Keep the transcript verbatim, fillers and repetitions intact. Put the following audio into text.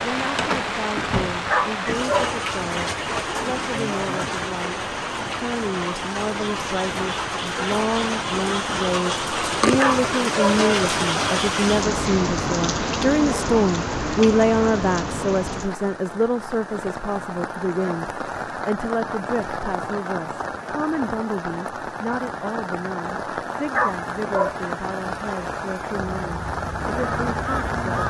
When after a quiet day, we gaze at the stars, less of the mirrors of light, shining with marvelous brightness, with long, blank rays, near-looking and near-looking, as if never seen before. During the storm, we lay on our backs so as to present as little surface as possible to the wind, and to let the drift pass over us. Common bumblebees, not at all benign, zigzag vigorously about our heads for a few moments, as if unconscious of